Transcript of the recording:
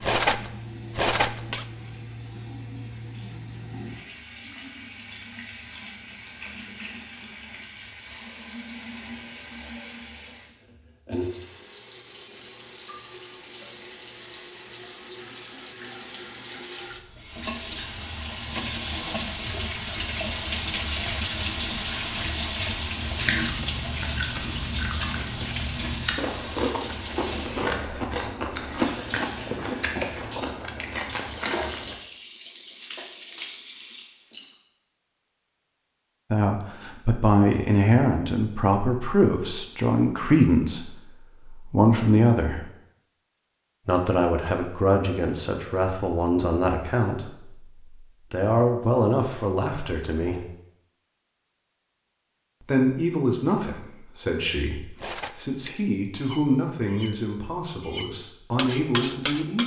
But by inherent and proper proofs, drawing credence one from the other. Not that I would have a grudge against such wrathful ones on that account. They are well enough for laughter to me. Then evil is nothing, said she, since he to whom nothing is impossible is unable to do evil.